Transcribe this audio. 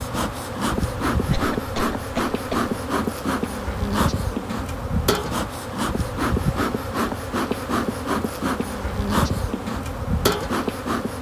(no speech)